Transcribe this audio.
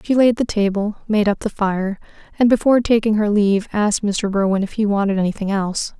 She laid the table, made up the fire, and before taking her leave asked Mr. Berwin if he wanted anything else.